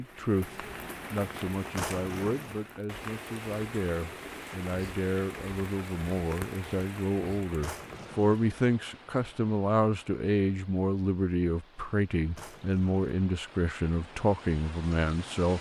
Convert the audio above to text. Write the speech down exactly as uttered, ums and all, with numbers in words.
truth. Not so much as I would, but as much as I dare. And I dare a little more as I grow older. For methinks custom allows to age more liberty of prating, and more indiscretion of talking of a man's self